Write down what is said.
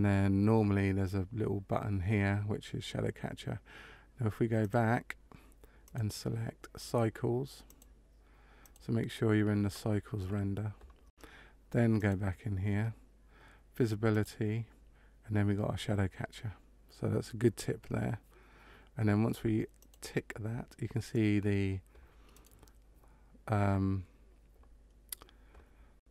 And then normally there's a little button here which is shadow catcher. Now if we go back and select cycles, so make sure you're in the cycles render, then go back in here, visibility, and then we got our shadow catcher. So that's a good tip there. And then once we tick that, you can see the